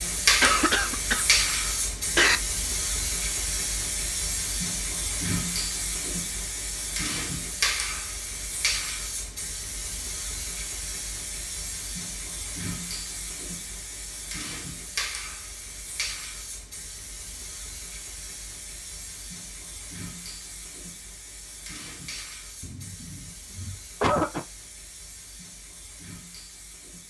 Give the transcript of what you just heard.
(no speech)